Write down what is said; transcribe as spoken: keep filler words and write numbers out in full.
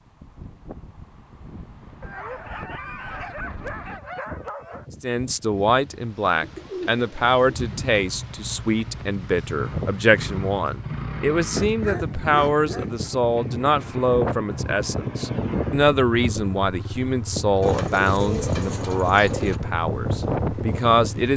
Stands the white and black, and the power to taste to sweet and bitter. Objection one. It would seem that the powers of the soul do not flow from its essence. Another reason why the human soul abounds in a variety of powers, because it is